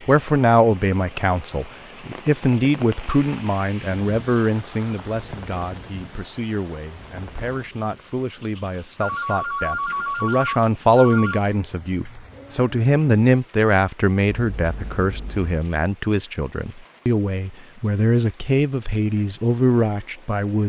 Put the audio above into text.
Wherefore now obey my counsel. If indeed with prudent mind and reverencing the blessed gods ye pursue your way, and perish not foolishly by a self-sought death, or rush on following the guidance of youth. So to him the nymph thereafter made her death accursed to him and to his children. Away where there is a cave of Hades overarched by woods